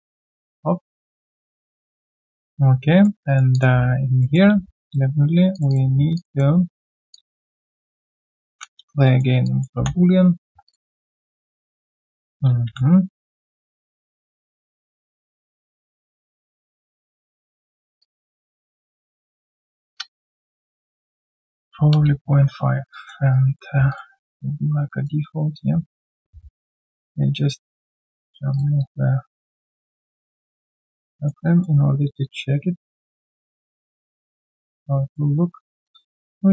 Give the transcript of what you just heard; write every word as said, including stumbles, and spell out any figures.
Up. Okay, and uh, in here definitely we need to play again for boolean. Mm-hmm. Probably zero point five, and uh, like a default, yeah. And just remove the them in order to check it how it will look.